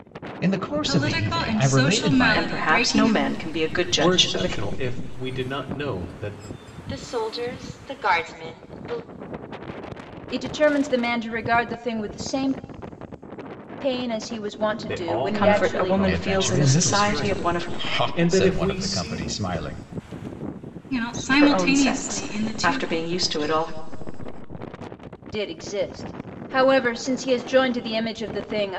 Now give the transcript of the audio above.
In the course of the evening, I related my... And perhaps no man can be a good judge. We're exceptional if we did not know that... The soldiers, the guardsmen, It determines the man to regard the thing with the same pain as he was wont to do when he actually... a woman feels in the society of one of her... And that if one of the company smiling. You know, simultaneously in the two... After being used to it all. Did exist. However, since he has joined to the image of the thing,